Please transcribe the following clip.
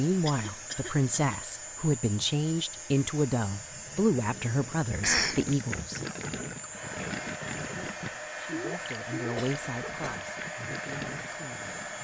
Meanwhile, the princess, who had been changed into a dove, flew after her brothers, the eagles. She rested under a wayside cross.